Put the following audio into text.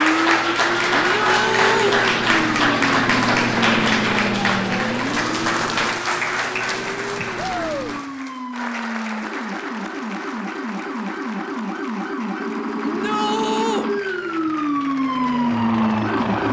No!